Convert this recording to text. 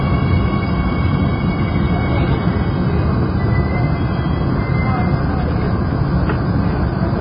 (no speech)